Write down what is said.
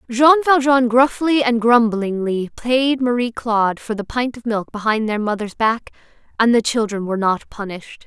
Jean Valjean gruffly and grumblingly paid Marie-Claude for the pint of milk behind their mother's back, and the children were not punished.